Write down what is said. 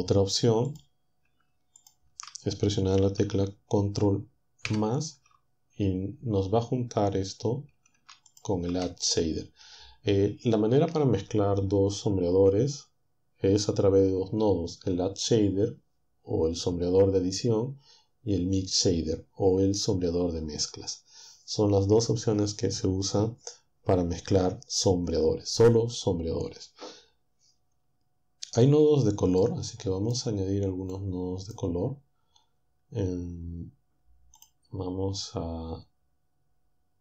Otra opción es presionar la tecla Control más y nos va a juntar esto con el Add Shader. La manera para mezclar dos sombreadores es a través de dos nodos, el Add Shader o el sombreador de edición y el Mix Shader o el sombreador de mezclas. Son las dos opciones que se usan para mezclar sombreadores, solo sombreadores. Hay nodos de color, así que vamos a añadir algunos nodos de color. Vamos a